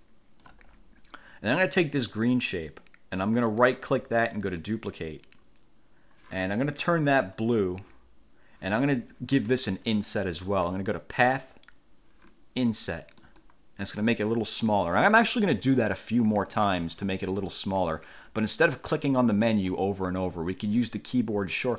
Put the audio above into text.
And I'm going to take this green shape, and I'm going to right-click that and go to Duplicate. And I'm going to turn that blue, and I'm going to give this an inset as well. I'm going to go to Path, Inset, and it's going to make it a little smaller. I'm actually going to do that a few more times to make it a little smaller. But instead of clicking on the menu over and over, we can use the keyboard shortcut